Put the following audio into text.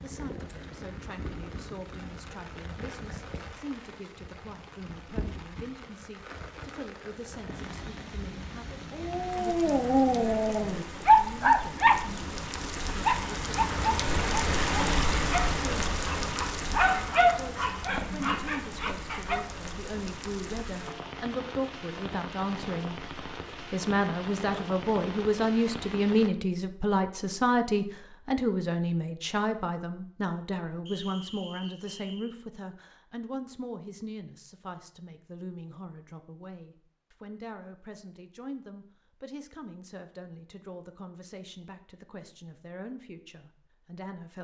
The sight of him so tranquilly absorbed in his trifling business seemed to give to the quiet room a perfume of intimacy, to fill it with a sense of sweet familiar habit. When he turned his face towards her, he only grew redder and looked awkward without answering. His manner was that of a boy who was unused to the amenities of polite society, and who was only made shy by them. Now Darrow was once more under the same roof with her, and once more his nearness sufficed to make the looming horror drop away. When Darrow presently joined them, but his coming served only to draw the conversation back to the question of their own future, and Anna felt